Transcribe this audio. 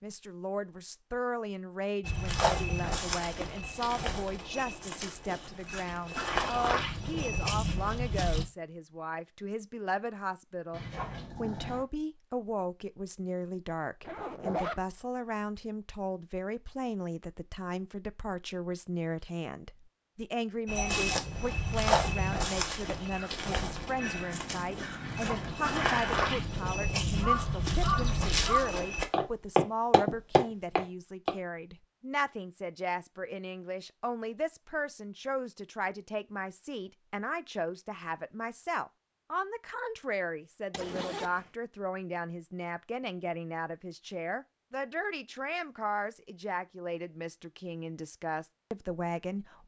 Mr. Lord was thoroughly enraged when Toby left the wagon and saw the boy just as he stepped to the ground. "Oh, he is off long ago," said his wife, "to his beloved hospital." When Toby awoke it was nearly dark, and the bustle around him told very plainly that the time for departure was near at hand. The angry man gave a quick glance around to make sure that none of Toby's friends were in sight, and then caught him by the coat collar and commenced to whip him severely with the small rubber cane that he usually carried. "Nothing," said Jasper in English, "only this person chose to try to take my seat, and I chose to have it myself." "On the contrary," said the little doctor, throwing down his napkin and getting out of his chair. "The dirty tram cars!" ejaculated Mr. King in disgust. Of the wagon